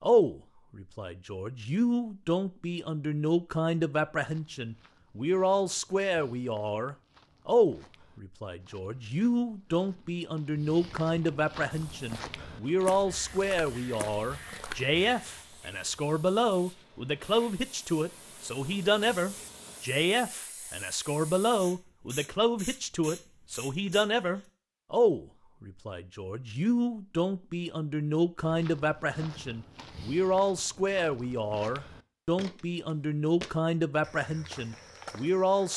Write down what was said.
"Oh," replied George, "you don't be under no kind of apprehension. We're all square, we are." "Oh," replied George, "you don't be under no kind of apprehension. We're all square, we are. J.F. and a score below, with a clove hitched to it, so he done ever. J.F. and a score below, with a clove hitched to it, so he done ever." "Oh," replied George, "you don't be under no kind of apprehension. We're all square, we are. Don't be under no kind of apprehension. We're all